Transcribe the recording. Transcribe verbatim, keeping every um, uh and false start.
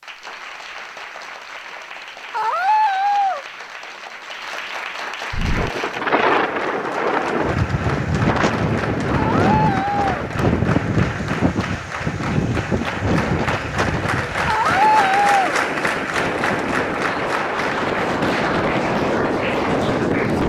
(no speech)